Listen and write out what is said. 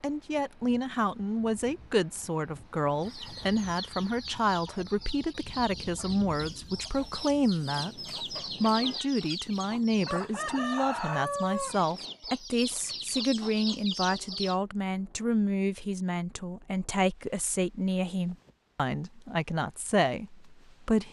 And yet Lena Houghton was a good sort of girl, and had from her childhood repeated the catechism words which proclaim that my duty to my neighbor is to love him as myself. At this, Sigurd Ring invited the old man to remove his mantle and take a seat near him. I cannot say, but